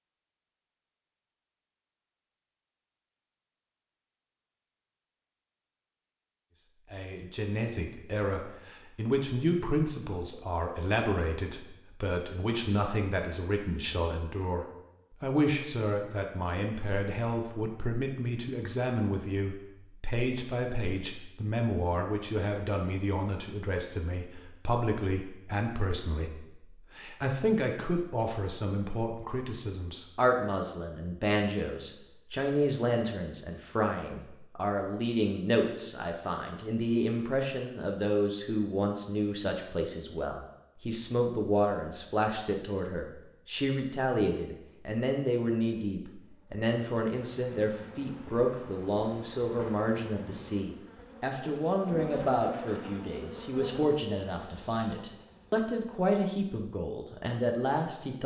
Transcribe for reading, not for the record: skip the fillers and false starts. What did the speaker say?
A genetic error in which new principles are elaborated, but in which nothing that is written shall endure. I wish, sir, that my impaired health would permit me to examine with you, page by page, the memoir which you have done me the honor to address to me, publicly and personally. I think I could offer some important criticisms. Art muslin and banjos, Chinese lanterns and frying are leading notes, I find, in the impression of those who once knew such places well. He smote the water and splashed it toward her. She retaliated, and then they were knee-deep, and then for an instant their feet broke the long silver margin of the sea. After wandering about for a few days, he was fortunate enough to find it. He collected quite a heap of gold, and at last he thought